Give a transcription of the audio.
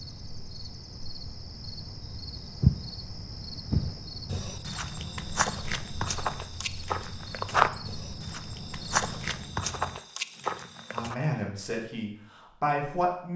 Man, said he, by what